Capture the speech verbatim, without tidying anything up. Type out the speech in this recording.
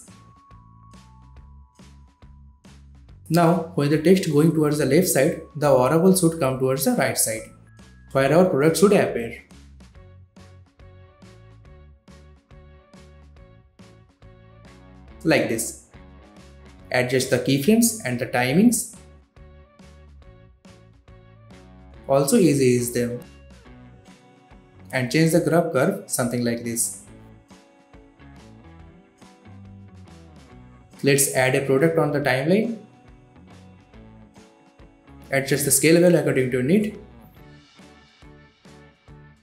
Now, with the text going towards the left side, the variable should come towards the right side, where our product should appear. Like this. Adjust the keyframes and the timings. Also easy is them. And change the graph curve something like this. Let's add a product on the timeline. Adjust the scale level according to your need.